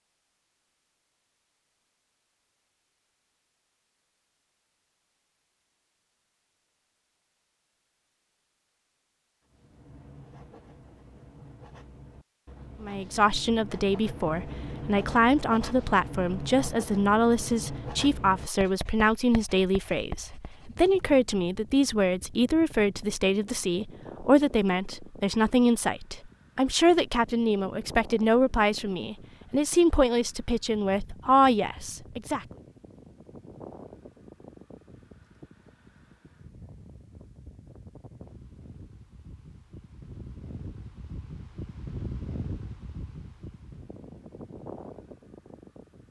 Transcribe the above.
My exhaustion of the day before, and I climbed onto the platform just as the Nautilus's chief officer was pronouncing his daily phrase. It then occurred to me that these words either referred to the state of the sea, or that they meant, "There's nothing in sight." I'm sure that Captain Nemo expected no replies from me, and it seemed pointless to pitch in with, "Ah, yes, exactly."